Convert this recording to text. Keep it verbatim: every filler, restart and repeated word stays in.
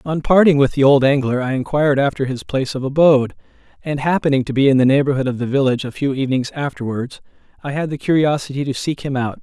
On parting with the old angler, I inquired after his place of abode, and happening to be in the neighborhood of the village a few evenings afterwards, I had the curiosity to seek him out.